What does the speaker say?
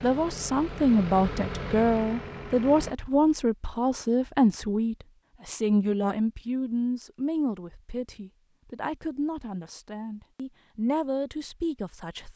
There was something about that girl that was at once repulsive and sweet, a singular impudence mingled with pity, that I could not understand, never to speak of such